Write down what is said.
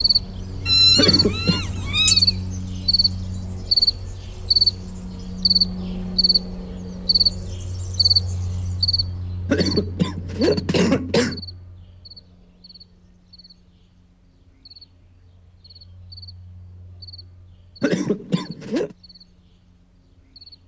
(no speech)